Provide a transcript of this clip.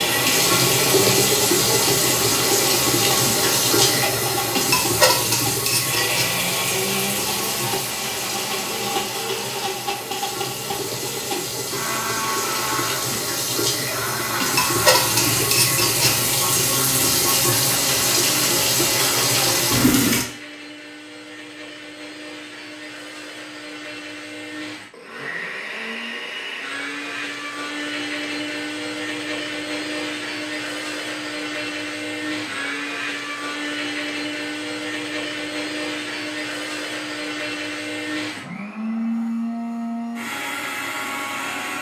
(no speech)